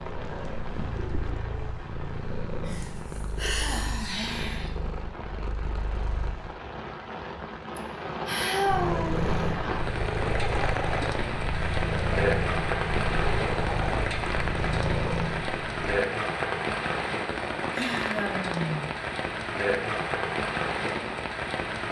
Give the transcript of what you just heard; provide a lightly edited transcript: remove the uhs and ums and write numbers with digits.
(no speech)